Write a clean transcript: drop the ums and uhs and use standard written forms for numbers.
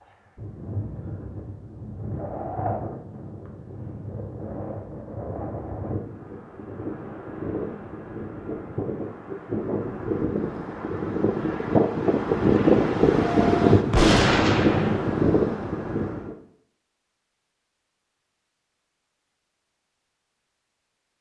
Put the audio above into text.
(no speech)